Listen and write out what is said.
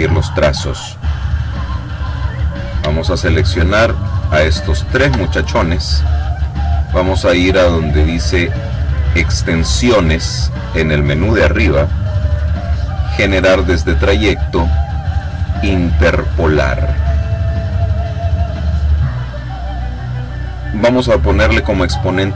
los trazos. Vamos a seleccionar a estos tres muchachones. Vamos a ir a donde dice extensiones en el menú de arriba, generar desde trayecto, interpolar. Vamos a ponerle como exponente